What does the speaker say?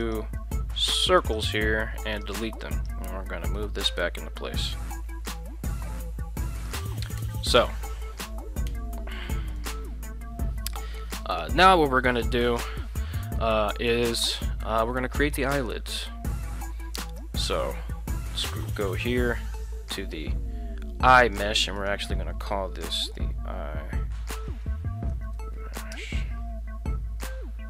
circles here and delete them. And we're going to move this back into place. So now what we're going to do is we're going to create the eyelids. So let's go here to the eye mesh, and we're actually going to call this the eye mesh.